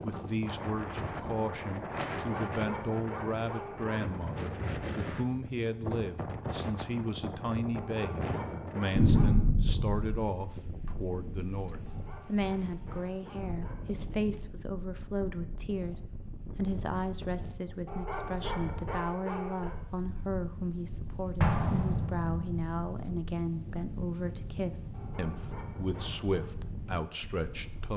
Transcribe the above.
With these words of caution to the bent old rabbit grandmother with whom he had lived since he was a tiny babe, Manston started off toward the north. The man had gray hair, his face was overflowed with tears, and his eyes rested with an expression of devouring love on her whom he supported, and whose brow he now and again bent over to kiss. With swift, outstretched toe